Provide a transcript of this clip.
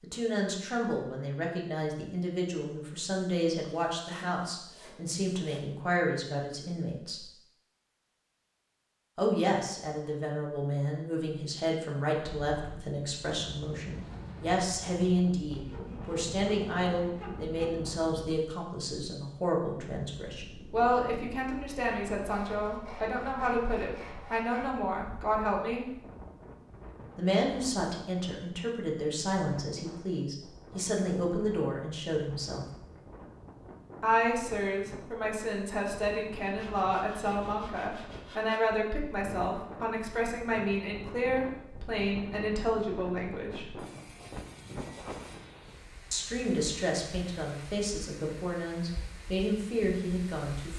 The two nuns trembled when they recognized the individual who for some days had watched the house and seemed to make inquiries about its inmates. "Oh yes," added the venerable man, moving his head from right to left with an expressive motion. "Yes, heavy indeed, for standing idle, they made themselves the accomplices of a horrible transgression." "Well, if you can't understand me," said Sancho, "I don't know how to put it. I know no more. God help me." The man who sought to enter interpreted their silence as he pleased. He suddenly opened the door and showed himself. "I, sirs, for my sins have studied canon law at Salamanca, and I rather pick myself on expressing my mean in clear, plain, and intelligible language." Extreme distress painted on the faces of the poor nuns made him fear he had gone too